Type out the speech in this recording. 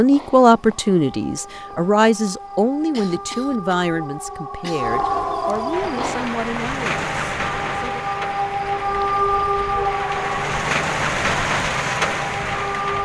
Unequal opportunities arises only when the two environments compared are really somewhat analogous.